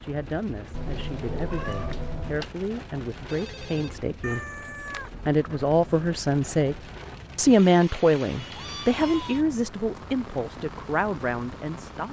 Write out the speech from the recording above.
She had done this, as she did every day, carefully and with great painstaking, and it was all for her son's sake. See a man toiling, they have an irresistible impulse to crowd round and stop